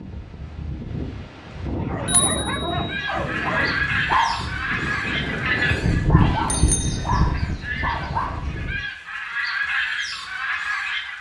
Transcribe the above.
(no speech)